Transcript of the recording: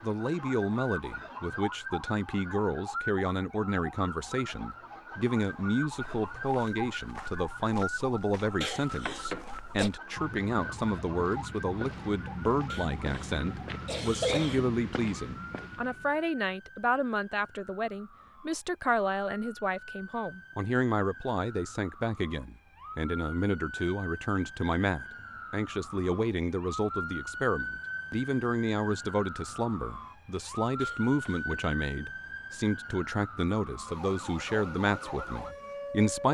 The labial melody with which the Taipei girls carry on an ordinary conversation, giving a musical prolongation to the final syllable of every sentence, and chirping out some of the words with a liquid, bird-like accent, was singularly pleasing. On a Friday night, about a month after the wedding, Mr. Carlyle and his wife came home. On hearing my reply, they sank back again, and in a minute or two I returned to my mat, anxiously awaiting the result of the experiment. Even during the hours devoted to slumber, the slightest movement which I made seemed to attract the notice of those who shared the mats with me. In spite